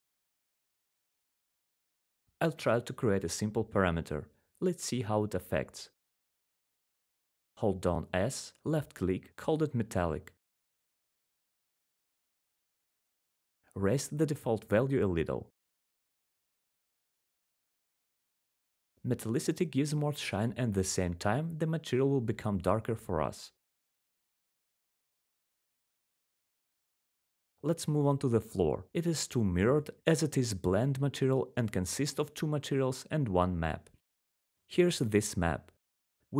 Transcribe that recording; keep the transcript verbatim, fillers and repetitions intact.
I'll try to create a simple parameter. Let's see how it affects. Hold down S, left click, call it metallic. Raise the default value a little. Metallicity gives more shine and at the same time the material will become darker for us. Let's move on to the floor. It is too mirrored as it is blend material and consists of two materials and one map. Here's this map.